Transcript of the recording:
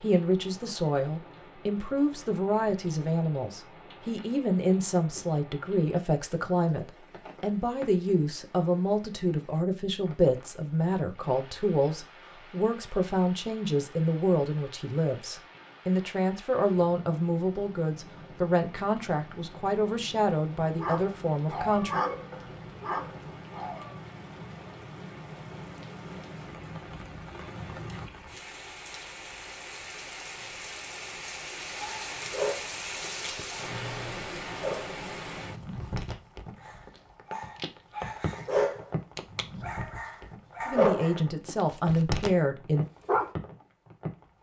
He enriches the soil, improves the varieties of animals; he even in some slight degree affects the climate, and by the use of a multitude of artificial bits of matter called tools, works profound changes in the world in which he lives. In the transfer or loan of movable goods the rent contract was quite overshadowed by the other form of contract. The agent itself unimpaired in